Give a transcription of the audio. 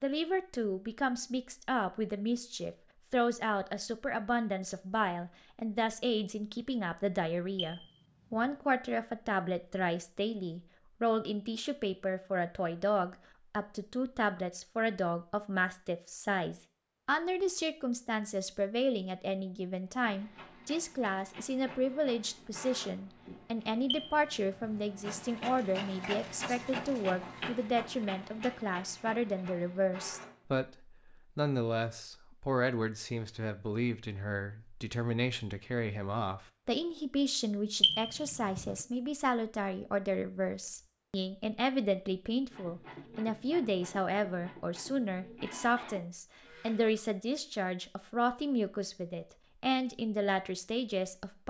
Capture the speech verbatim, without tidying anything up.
The liver too becomes mixed up with the mischief, throws out a superabundance of bile, and thus aids in keeping up the diarrhoea. One quarter of a tablet thrice daily, rolled in tissue paper for a toy dog, up to two tablets for a dog of Mastiff size. Under the circumstances prevailing at any given time, this class is in a privileged position, and any departure from the existing order may be expected to work to the detriment of the class rather than the reverse. But, none the less, poor Edward seems to have believed in her determination to carry him off. The inhibition which it exercises may be salutary or the reverse, being and evidently painful. In a few days, however, or sooner, it softens, and there is a discharge of frothy mucus with it, and, in the latter stages of